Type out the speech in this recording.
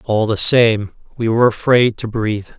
All the same, we were afraid to breathe.